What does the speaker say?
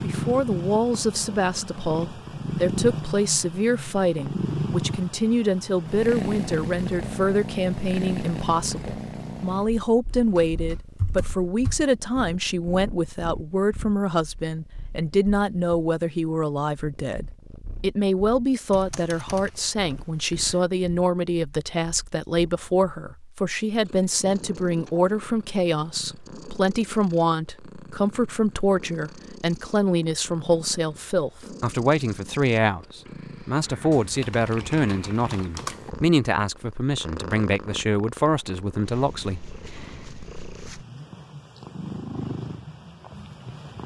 Before the walls of Sebastopol, there took place severe fighting, which continued until bitter winter rendered further campaigning impossible. Molly hoped and waited, but for weeks at a time she went without word from her husband and did not know whether he were alive or dead. It may well be thought that her heart sank when she saw the enormity of the task that lay before her, for she had been sent to bring order from chaos, plenty from want, comfort from torture, and cleanliness from wholesale filth. After waiting for 3 hours, Master Ford set about a return into Nottingham, meaning to ask for permission to bring back the Sherwood Foresters with him to Locksley.